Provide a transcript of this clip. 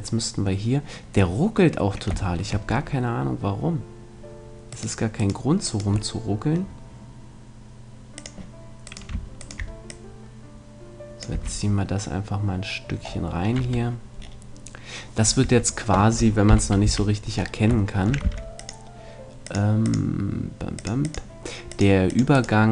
Jetzt müssten wir hier... Der ruckelt auch total. Ich habe gar keine Ahnung, warum. Es ist gar kein Grund, so rumzuruckeln. So, jetzt ziehen wir das einfach mal ein Stückchen rein hier. Das wird jetzt quasi, wenn man es noch nicht so richtig erkennen kann, der Übergang